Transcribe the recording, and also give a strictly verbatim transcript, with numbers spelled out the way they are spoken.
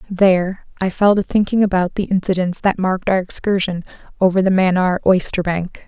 There, I fell to thinking about the incidents that marked our excursion over the Mannar oyster bank.